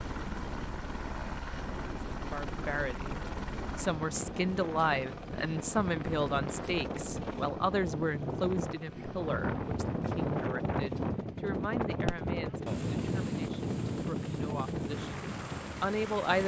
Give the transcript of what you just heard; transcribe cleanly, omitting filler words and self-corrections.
barbarity. Some were skinned alive, and some impaled on stakes, while others were enclosed in a pillar which the king erected to remind the Aramaeans of his determination to brook no opposition. Unable either